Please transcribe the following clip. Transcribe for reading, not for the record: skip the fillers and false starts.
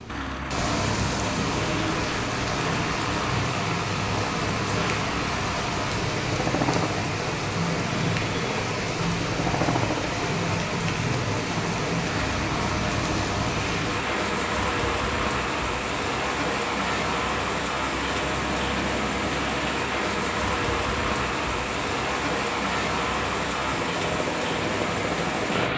(no speech)